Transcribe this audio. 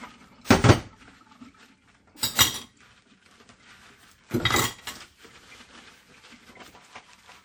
(no speech)